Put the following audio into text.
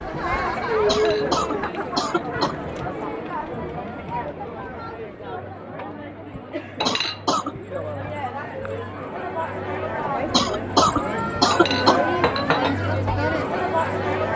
(no speech)